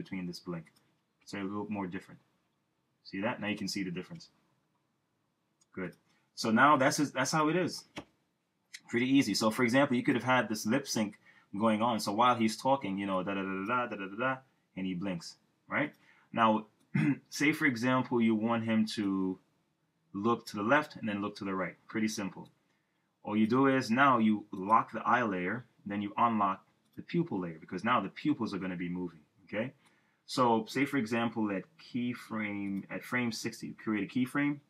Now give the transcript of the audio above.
between this blink. So it'll look more different. See that? Now you can see the difference. Good. So now that's how it is. Pretty easy. So for example, you could have had this lip sync going on. So while he's talking, you know, da da da da da da da, and he blinks, right? Now, say for example, you want him to look to the left and then look to the right. Pretty simple. All you do is now you lock the eye layer, then you unlock the pupil layer, because now the pupils are going to be moving. Okay. So say for example at frame 60, create a keyframe.